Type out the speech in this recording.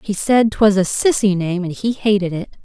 He said 'twas a sissy name and he hated it.